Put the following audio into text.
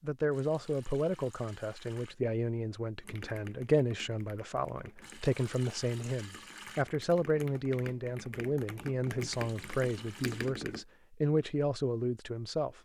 that there was also a poetical contest in which the Ionians went to contend, again is shown by the following, taken from the same hymn. After celebrating the Delian dance of the women, he ends his song of praise with these verses, in which he also alludes to himself.